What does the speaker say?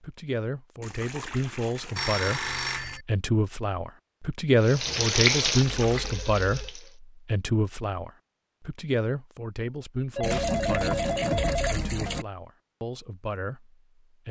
Cook together 4 tablespoonfuls of butter and 2 of flour. Cook together 4 tablespoonfuls of butter and 2 of flour. Cook together 4 tablespoonfuls of butter and 2 of flour. Of butter